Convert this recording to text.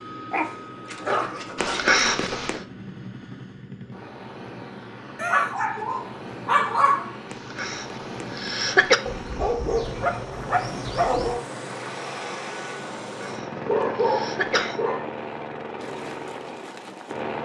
(no speech)